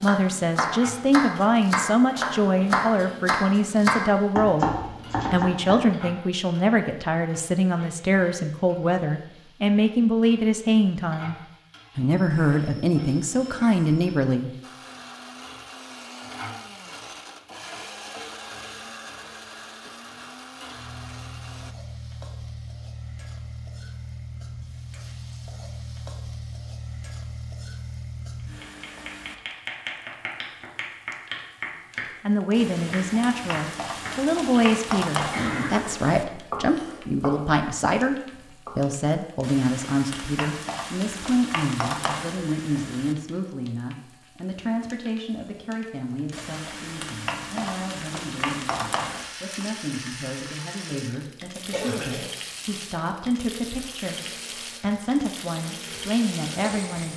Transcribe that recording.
Mother says just think of buying so much joy and color for 20 cents a double roll. And we children think we shall never get tired of sitting on the stairs in cold weather and making believe it is haying time. I never heard of anything so kind and neighborly. And the way then it is natural. The little boy is Peter. That's right. Jump, you little pint of cider, Bill said, holding out his arms to Peter. From this point onward, the living went easily and smoothly enough, and the transportation of the Carey family itself was nothing compared to the heavy labor that had preceded it. He stopped and took a picture, and sent us one, explaining that everyone in